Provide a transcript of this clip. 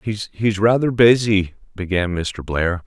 He's rather busy, began Mr. Blair.